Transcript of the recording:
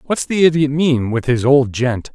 What's the idiot mean with his old gent?